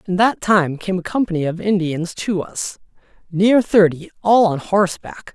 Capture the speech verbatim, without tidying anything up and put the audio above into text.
In that time came a company of Indians to us, near thirty, all on horseback,